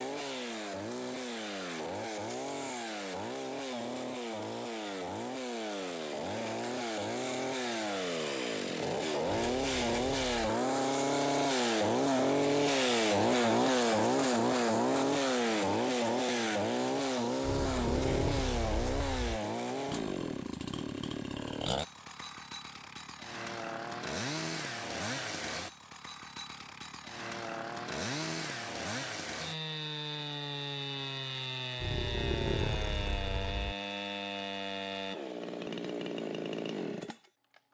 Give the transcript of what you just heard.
(no speech)